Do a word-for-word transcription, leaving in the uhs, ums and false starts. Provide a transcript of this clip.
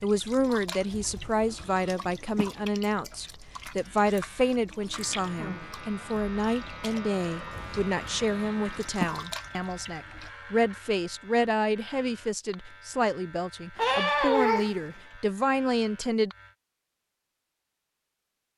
It was rumored that he surprised Vida by coming unannounced, that Vida fainted when she saw him, and for a night and day would not share him with the town. Camel's Neck, red-faced, red-eyed, heavy-fisted, slightly belching, a born leader, divinely intended